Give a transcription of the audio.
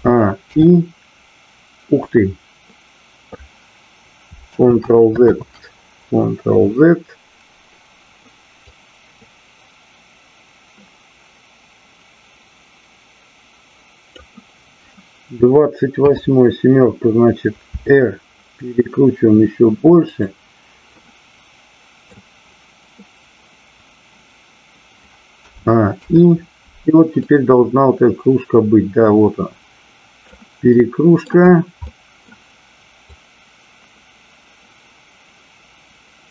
Ух ты! Ctrl-Z. Ctrl-Z. Двадцать 28 семерка, значит, R. Перекручиваем еще больше. И вот теперь должна вот эта кружка быть. Да, вот она. Перекружка.